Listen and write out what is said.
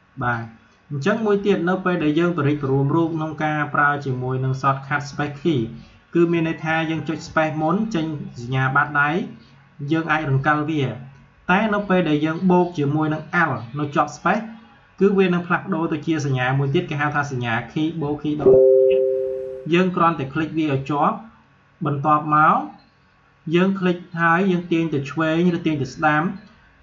bài chẳng mối tiền nóไปđể dương bật rùm rùm nông ca prao chỉ mùi nông sọt khát space khi cứ miền này tha dương cho space muốn trên nhà bát đáy dương ai đừng cao vỉa tái nóไปđể dương bột chỉ mùi nông ao nó chọn space cứ viên nông phạt đôi tôi chia sẻ nhà mùi tiết cái hai tha sẻ nhà khi bố khi đó dương còn để click vỉa chó bần tọp máu dương click thái dương tiền từ chuối như là tiền từ stamp